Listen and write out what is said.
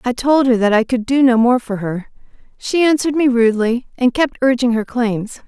I told her that I could do no more for her. She answered me rudely and kept urging her claims.